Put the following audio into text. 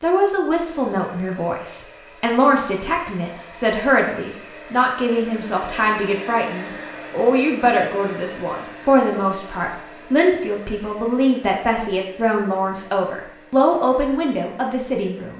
There was a wistful note in her voice, and Lawrence, detecting it, said hurriedly, not giving himself time to get frightened, "Oh, you'd better go to this one." For the most part, Lynnfield people believed that Bessie had thrown Lawrence over the low open window of the sitting room.